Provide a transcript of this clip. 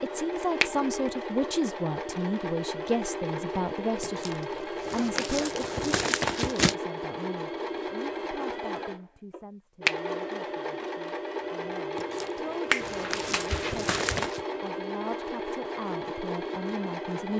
It seems like some sort of witch's work to me, the way she guessed things about the rest of you. And I suppose it's pretty true what she said about me. At least the part about being too sensitive and to all details, of course, as a large capital L appeared on your Malcolm's initials.